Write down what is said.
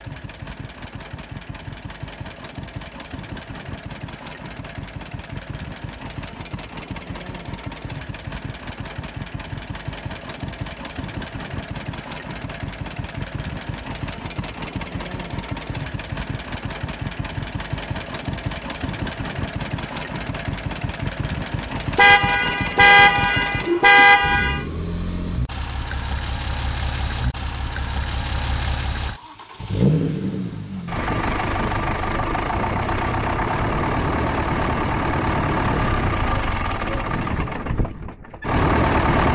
(no speech)